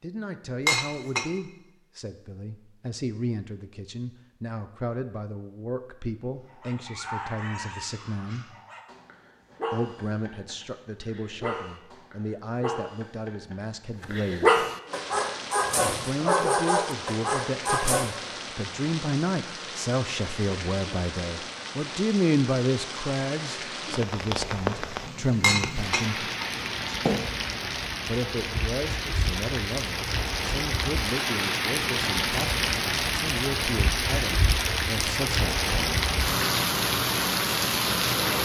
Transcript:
"Didn't I tell you how it would be?" said Billy, as he re-entered the kitchen, now crowded by the work people, anxious for tidings of the sick man. Old Bramett had struck the table sharply, and the eyes that looked out of his mask had blazed. Brains produced a doable debt to pay. To dream by night, sell Sheffield ware by day. "What do you mean by this, Craggs?" said the Viscount, trembling with passion. But if it was just another lover, some good maker is worthless and possible, some will be entitled, or such like.